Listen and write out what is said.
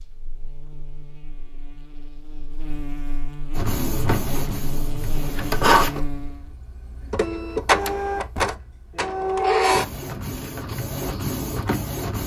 (no speech)